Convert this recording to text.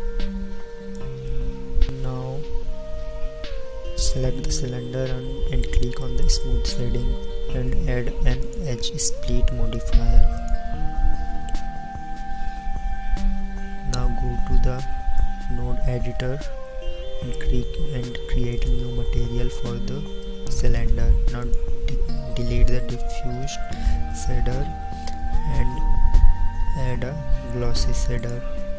Now select the cylinder and click on the smooth shading and add an edge split modifier. Now go to the node editor and create a new material for the cylinder. Now delete the diffused shader and add a glossy shader.